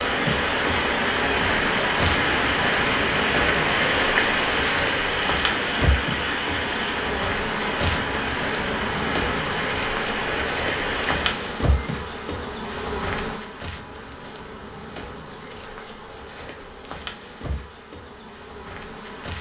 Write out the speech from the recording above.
(no speech)